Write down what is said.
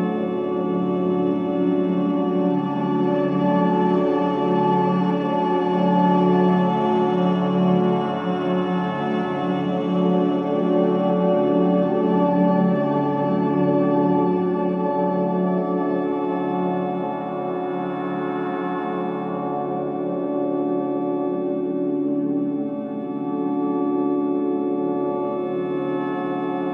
(no speech)